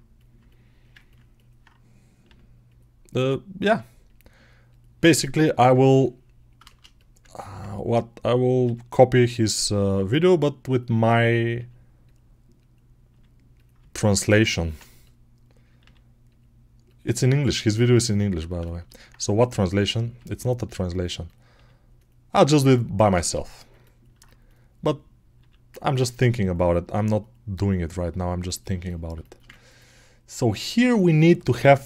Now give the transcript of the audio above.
Yeah. Basically, I will copy his video, but with my translation. It's in English. His video is in English, by the way. So what translation? It's not a translation. I'll just do it by myself. But I'm just thinking about it. I'm not doing it right now. I'm just thinking about it. So here we need to have